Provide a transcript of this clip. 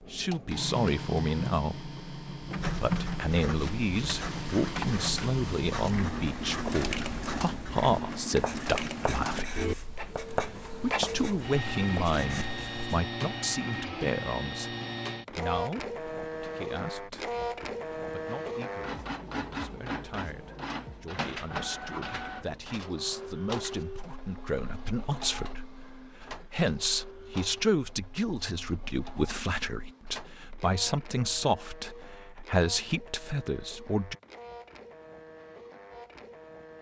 She'll be sorry for me now." But Annie and Louise, walking slowly on the beach, called, "Ha, ha!" said the Duck, laughing, "which to a waking mind might not seem to bear on this." "Now?" Dickie asked, but not eagerly. He was very tired. Georgie understood that he was the most important grown-up in Oxford. Hence he strove to gild his rebuke with flattery by something soft as heaped feathers or